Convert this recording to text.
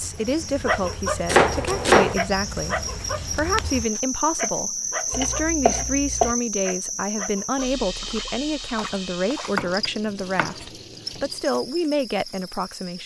It is difficult, he said, to calculate exactly, perhaps even impossible, since during these 3 stormy days I have been unable to keep any account of the rate or direction of the raft, but still we may get an approximation.